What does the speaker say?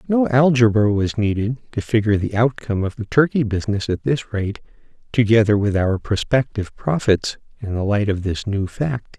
No algebra was needed to figure the outcome of the turkey business at this rate, together with our prospective profits in the light of this new fact.